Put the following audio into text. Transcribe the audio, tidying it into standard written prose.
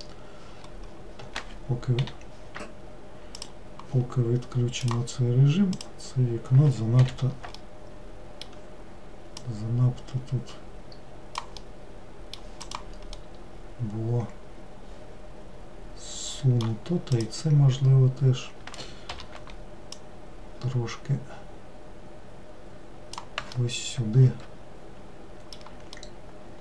Поки відключимо цей режим, це вікно занадто тут було сунуто, та і це можливо теж трошки ось сюди